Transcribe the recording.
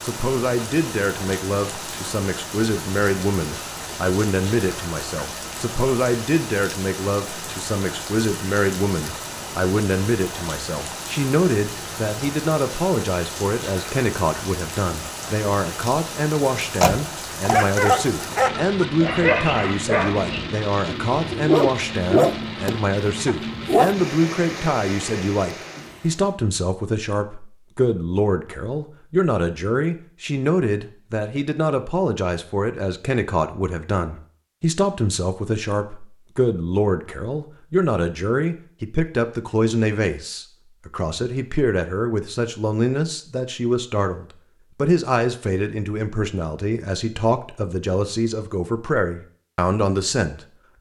Suppose I did dare to make love to some exquisite married woman, I wouldn't admit it to myself. Suppose I did dare to make love to some exquisite married woman, I wouldn't admit it to myself. She noted that he did not apologize for it as Kennicott would have done. They are a cot and a washstand, and my other suit. And the blue crepe tie you said you liked. They are a cot and a washstand, and my other suit. And the blue crepe tie you said you liked. He stopped himself with a sharp, "Good Lord, Carol, you're not a jury." She noted that he did not apologize for it as Kennicott would have done. He stopped himself with a sharp, "Good Lord, Carol, you're not a jury." He picked up the cloisonné vase. Across it he peered at her with such loneliness that she was startled. But his eyes faded into impersonality as he talked of the jealousies of Gopher Prairie, found on the scent,